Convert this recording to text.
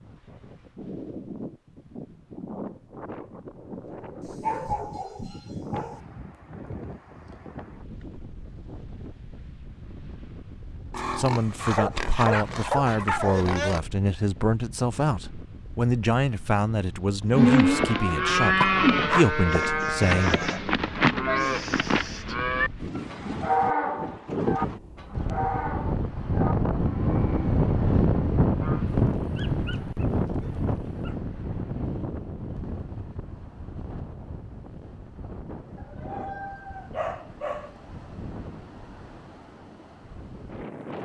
Someone forgot to pile up the fire before we left, and it has burnt itself out. When the giant found that it was no use keeping it shut, he opened it, saying,